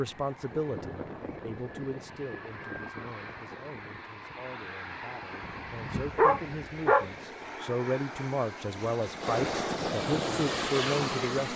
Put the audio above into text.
responsibility, able to instill into his men his own intense ardor in battle, and so quick in his movements, so ready to march as well as fight, that his troops were known to the rest